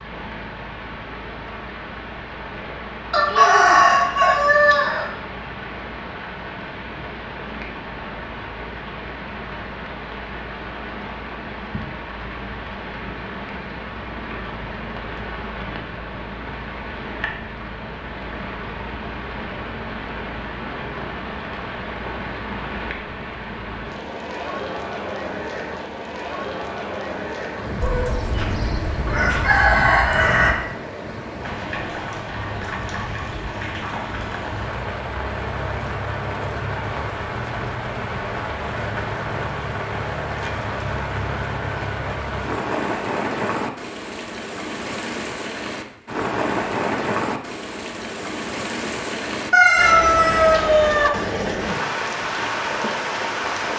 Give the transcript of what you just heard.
(no speech)